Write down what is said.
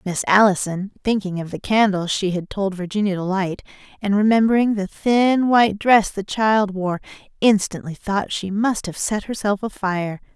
Miss Allison, thinking of the candles she had told Virginia to light, and remembering the thin white dress the child wore, instantly thought she must have set herself afire.